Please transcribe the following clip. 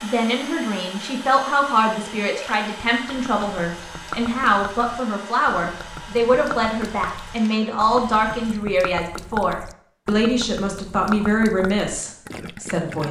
Then in her dream, she felt how hard the spirits tried to tempt and trouble her, and how, but for her flower, they would have led her back and made all dark and dreary as before. Your ladyship must have thought me very remiss, said a voice.